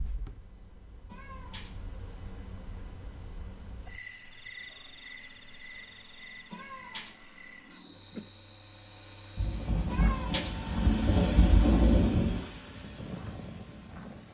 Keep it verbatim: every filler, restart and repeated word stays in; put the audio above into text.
(no speech)